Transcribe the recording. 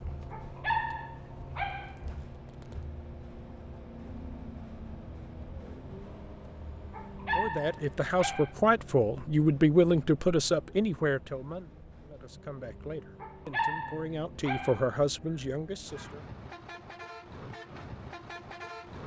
Or that, if the house were quite full, you would be willing to put us up anywhere till Monday. Let us come back later. Linton pouring out tea for her husband's youngest sister.